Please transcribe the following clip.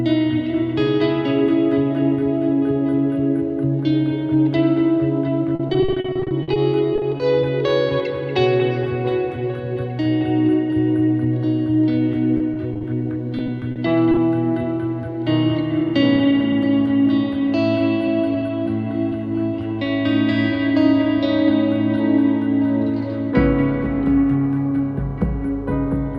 (no speech)